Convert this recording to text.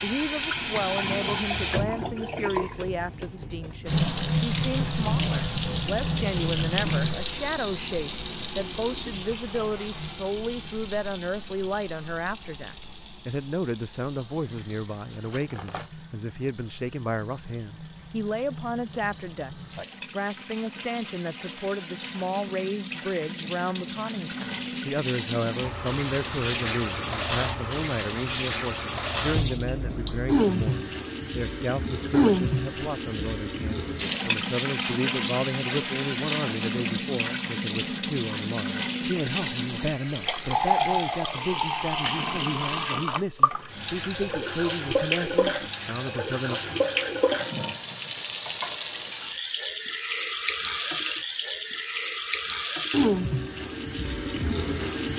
The heave of the swell enabled him to glancing furiously after the steamship. She seemed smaller, less genuine than ever, a shadow shape that boasted visibility solely through that unearthly light on her afterdeck. Ed had noted the sound of voices nearby and awakened him, as if he had been shaken by a rough hand. He lay upon its afterdeck, grasping a stanchion that supported the small raised bridge round the conning tower. The others, however, summoned their courage anew, and passed the whole night arranging their forces, cheering the men and preparing for the morning. Their scouts and skirmishers kept watch on the northern camp, and the Southerners believed that while they had whipped only one army the day before, they could whip 2 on the morrow. Killing horses is bad enough, but if that boy's got the big dispatches you say he has and he's missing, don't you think that soldiers would come after him? Sounded the Southern officer.